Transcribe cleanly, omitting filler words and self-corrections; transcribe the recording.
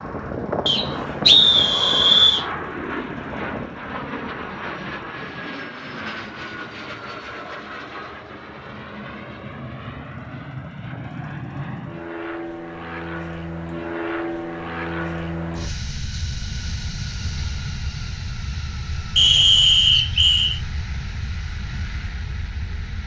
(no speech)